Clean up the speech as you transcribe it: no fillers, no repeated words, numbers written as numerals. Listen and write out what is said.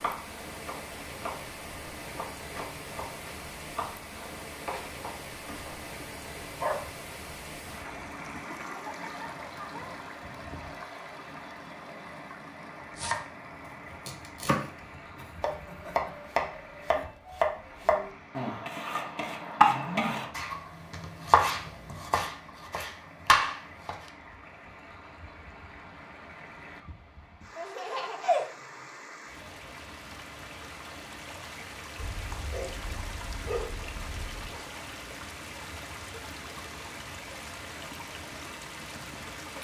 (no speech)